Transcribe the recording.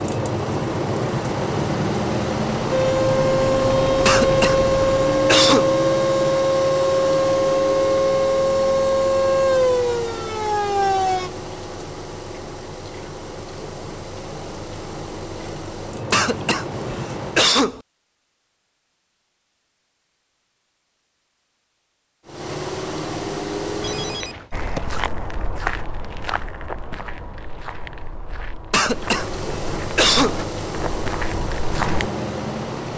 (no speech)